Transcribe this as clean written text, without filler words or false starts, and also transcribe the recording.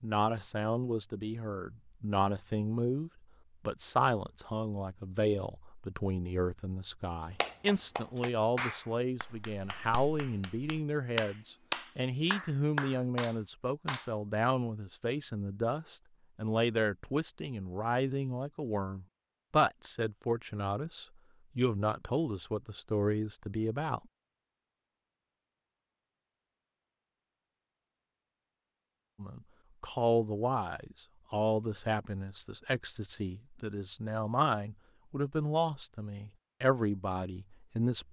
Not a sound was to be heard, not a thing moved, but silence hung like a veil between the earth and the sky. Instantly all the slaves began howling and beating their heads, and he to whom the young man had spoken fell down with his face in the dust, and lay there twisting and writhing like a worm. "But," said Fortunatus, "you have not told us what the story is to be about." Call the wise, all this happiness, this ecstasy that is now mine, would have been lost to me. Everybody in this